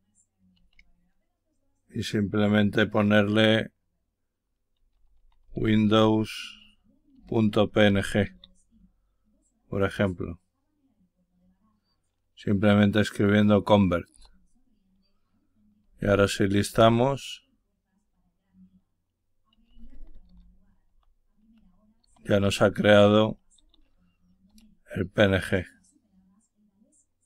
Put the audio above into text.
y simplemente ponerle windows.png, por ejemplo, simplemente escribiendo convert. Y ahora si listamos, ya nos ha creado el PNG.